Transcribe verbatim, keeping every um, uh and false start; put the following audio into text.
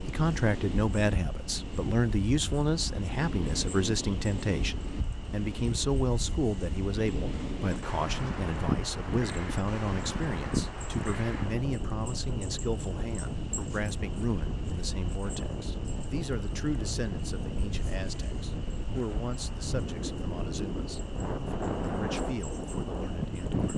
He contracted no bad habits, but learned the usefulness and happiness of resisting temptation, and became so well schooled that he was able, by the caution and advice of wisdom founded on experience, to prevent many a promising and skillful hand from grasping ruin in the same vortex. These are the true descendants of the ancient Aztecs, who were once the subjects of the Montezumas, a rich field for the learned antiquary.